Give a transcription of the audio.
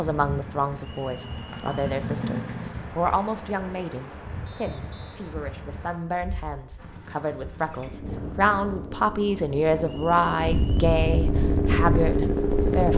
among the throngs of boys, although their sisters, who were almost young maidens, thin, feverish, with sunburnt hands, covered with freckles, crowned with poppies and ears of rye, gay, haggard, barefoot,